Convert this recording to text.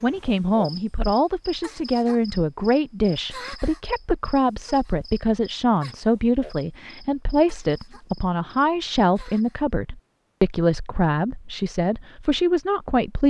When he came home, he put all the fishes together into a great dish, but he kept the crab separate because it shone so beautifully, and placed it upon a high shelf in the cupboard. "Ridiculous crab," she said, for she was not quite pleased